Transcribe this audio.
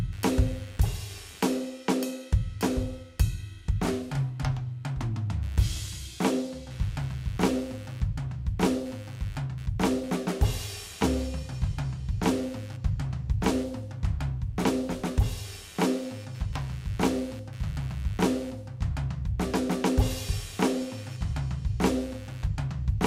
(no speech)